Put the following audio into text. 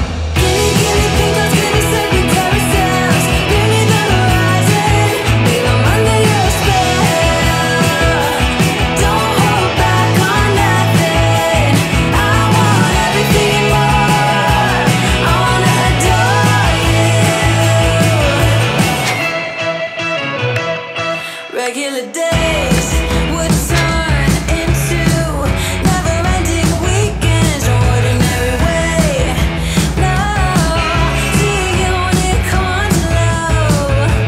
Regular days would turn into never-ending weekends. Ordinary way, no. See, unicorns low.